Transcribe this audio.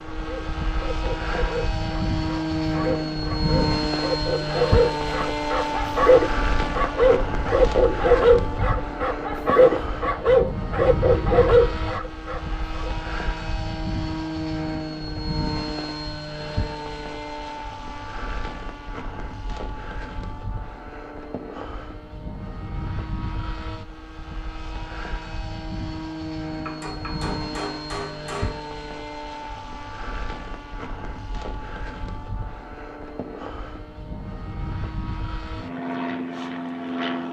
(no speech)